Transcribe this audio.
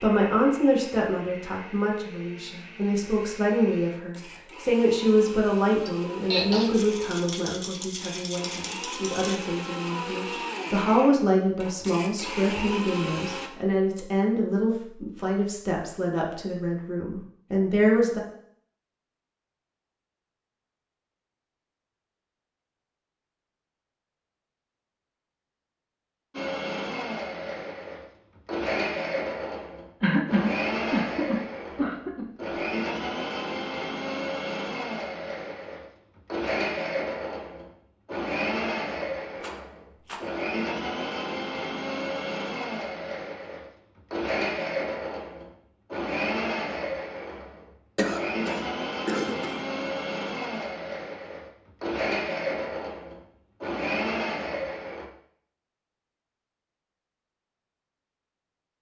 But my aunts and their stepmother talked much of Alicia, and they spoke slightingly of her, saying that she was but a light woman, and that no good would come of my Uncle Hugh's having one child, with other things in the orphanage. The hall was lighted by small, square-paned windows, and at its end a little flight of steps led up to the Red Room. And there was the